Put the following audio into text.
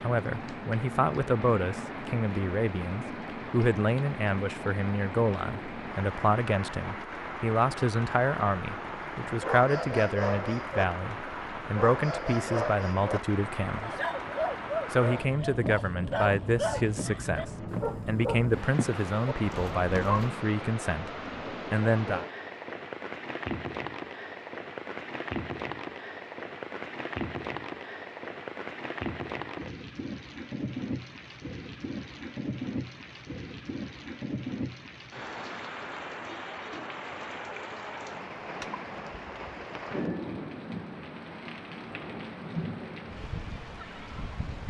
However, when he fought with Obodas, king of the Arabians, who had lain in ambush for him near Golan, and a plot against him, he lost his entire army, which was crowded together in a deep valley, and broken to pieces by the multitude of camels. So he came to the government by this his success, and became the prince of his own people by their own free consent, and then died.